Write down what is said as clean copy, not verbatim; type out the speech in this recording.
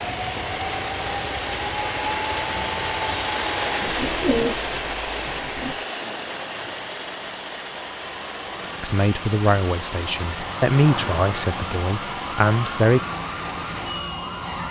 Made for the railway station. "Let me try," said the boy, and very